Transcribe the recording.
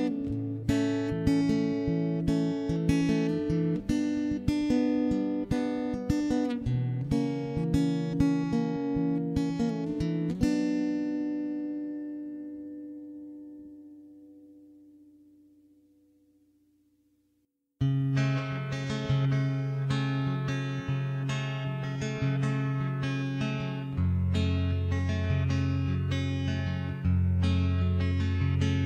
(no speech)